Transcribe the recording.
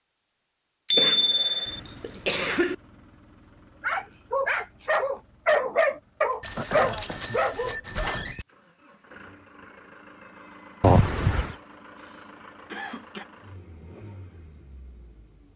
(no speech)